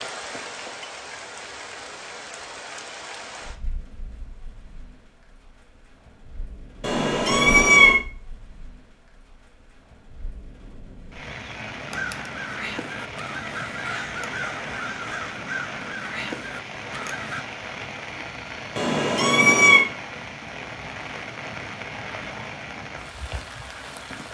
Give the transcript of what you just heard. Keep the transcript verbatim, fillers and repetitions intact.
(no speech)